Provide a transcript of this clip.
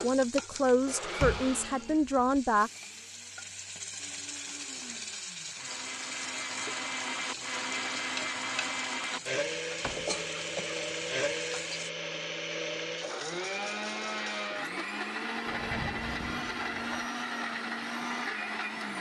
One of the closed curtains had been drawn back.